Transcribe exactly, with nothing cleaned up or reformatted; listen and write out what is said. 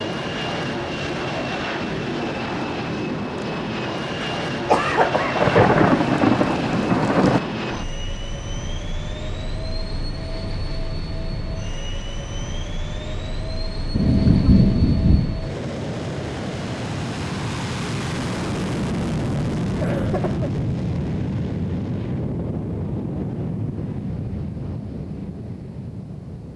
(no speech)